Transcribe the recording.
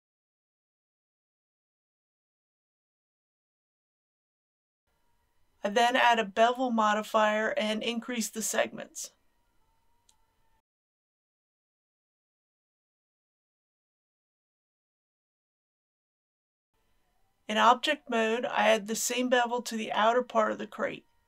I then add a bevel modifier and increase the segments. In object mode, I add the same bevel to the outer part of the crate.